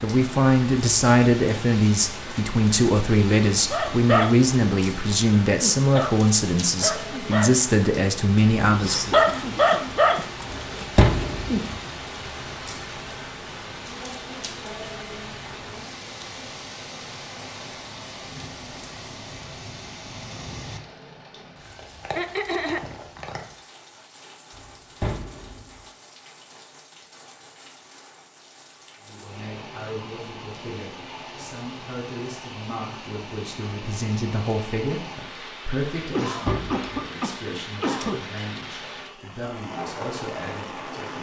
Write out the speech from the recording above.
If we find decided affinities between 2 or 3 letters, we may reasonably presume that similar coincidences existed as to many others. Hieroglyphical figure, some characteristic mark with which to represent the whole figure, perfect as the expression of spoken language. The W is also added to